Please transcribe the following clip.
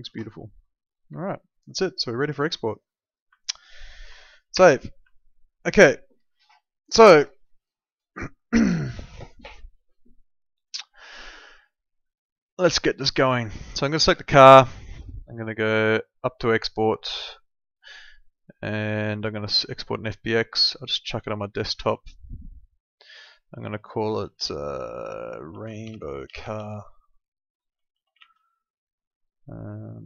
Looks beautiful. Alright, that's it. So we're ready for export. Save. Okay, so let's get this going. So I'm going to select the car. I'm going to go up to export, and I'm going to export an FBX. I'll just chuck it on my desktop. I'm going to call it Rainbow Car.